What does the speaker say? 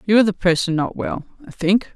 You're the person not well, I think.